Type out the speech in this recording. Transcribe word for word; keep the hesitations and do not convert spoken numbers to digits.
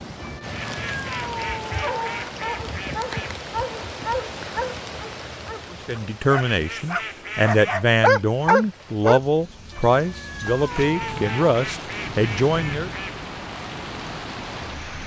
And determination, and that Van Dorn, Lovell, Price, Villa Peak, and Rust had joined their